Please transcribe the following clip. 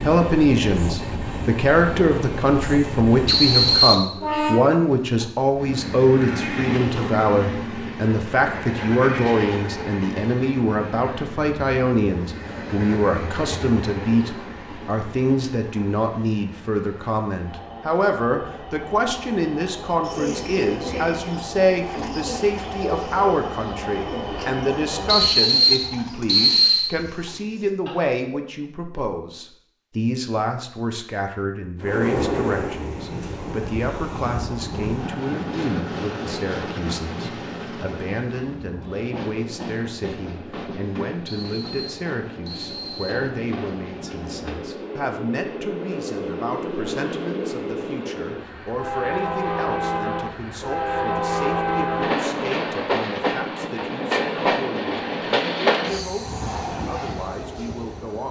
Peloponnesians, the character of the country from which we have come, one which has always owed its freedom to valor, and the fact that you are Dorians, and the enemy you are about to fight Ionians, whom you are accustomed to beat, are things that do not need further comment. However, the question in this conference is, as you say, the safety of our country, and the discussion, if you please, can proceed in the way which you propose. These last were scattered in various directions, but the upper classes came to an agreement with the Syracusans, abandoned and laid waste their city, and went and lived at Syracuse, where they were made citizens. Have met to reason about presentiments of the future, or for anything else than to consult for the safety of your state upon the facts that you set before you. Otherwise we will go on.